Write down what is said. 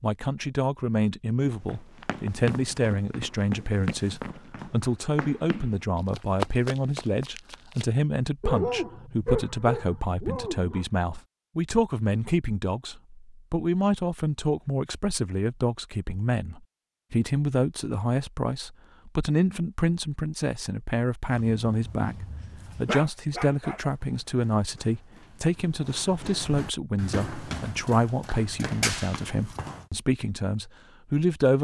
My country dog remained immovable, intently staring at these strange appearances, until Toby opened the drama by appearing on his ledge, and to him entered Punch, who put a tobacco pipe into Toby's mouth. We talk of men keeping dogs, but we might often talk more expressively of dogs keeping men. Feed him with oats at the highest price, put an infant prince and princess in a pair of panniers on his back, adjust his delicate trappings to a nicety, take him to the softest slopes at Windsor, and try what pace you can get out of him. In speaking terms, who lived over